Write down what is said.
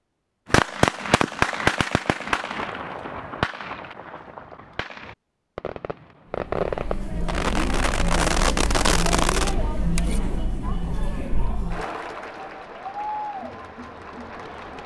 (no speech)